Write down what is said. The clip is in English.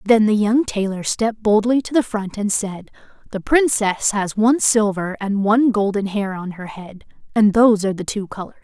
Then the young tailor stepped boldly to the front and said, "The princess has 1 silver and 1 golden hair on her head, and those are the 2 colors."